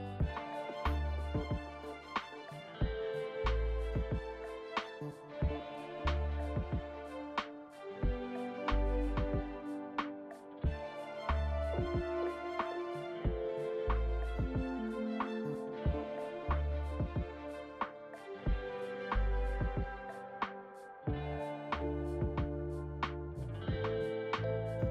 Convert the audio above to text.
(no speech)